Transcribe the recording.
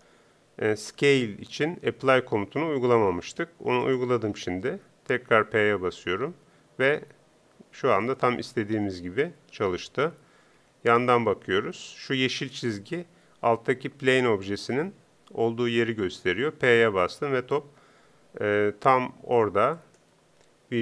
scale için apply komutunu uygulamamıştık. Onu uyguladım şimdi. Tekrar P'ye basıyorum ve şu anda tam istediğimiz gibi çalıştı. Yandan bakıyoruz. Şu yeşil çizgi alttaki plane objesinin olduğu yeri gösteriyor. P'ye bastım ve top tam orada.